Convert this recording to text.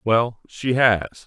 Well, she has.